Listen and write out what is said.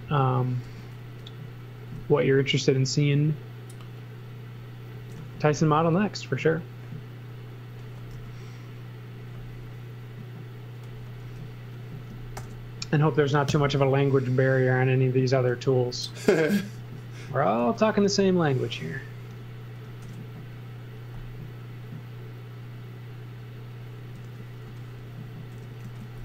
what you're interested in seeing Tyson model next, for sure. And hope there's not too much of a language barrier on any of these other tools. We're all talking the same language here.